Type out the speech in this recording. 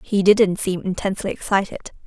He didn't seem intensely excited.